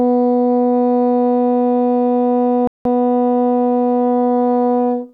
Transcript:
(no speech)